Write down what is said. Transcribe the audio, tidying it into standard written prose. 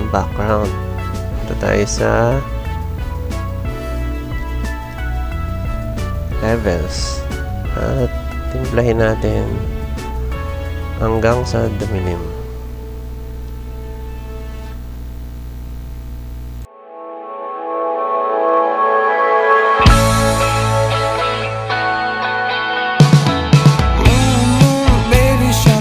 background. Punta tayo sa levels at timplahin natin hanggang sa dumilim.